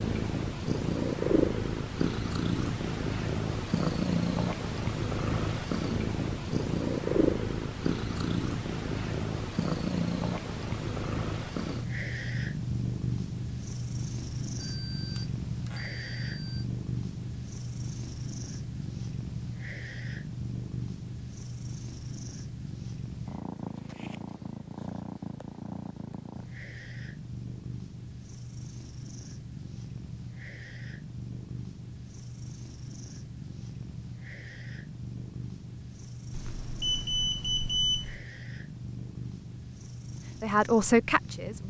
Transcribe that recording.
They had also catches